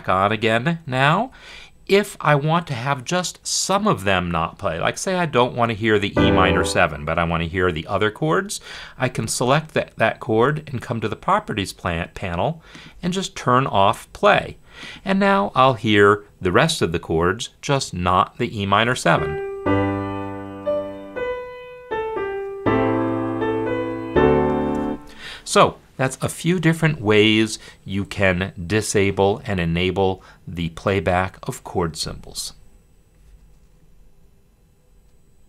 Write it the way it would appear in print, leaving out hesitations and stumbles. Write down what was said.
on again now if I want to have just some of them not play. Like say I don't want to hear the E minor 7, but I want to hear the other chords. I can select that chord and come to the Properties panel and just turn off play. And now I'll hear the rest of the chords, just not the E minor 7. So that's a few different ways you can disable and enable the playback of chord symbols.